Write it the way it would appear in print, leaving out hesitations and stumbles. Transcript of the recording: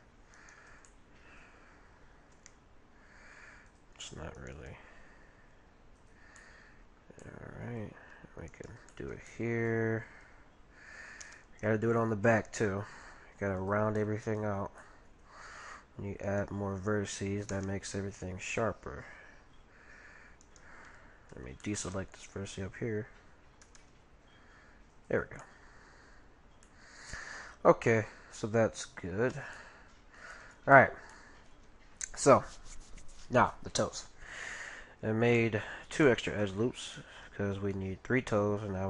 It's not really. Alright, we can do it here. Gotta do it on the back too. Gotta round everything out. When you add more vertices, that makes everything sharper. Let me deselect this vertex up here. There we go. Okay, so that's good. Alright, so now the toes. I made 2 extra edge loops because we need 3 toes, and now